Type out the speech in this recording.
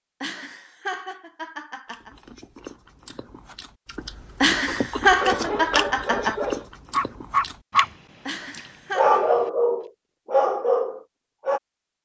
(no speech)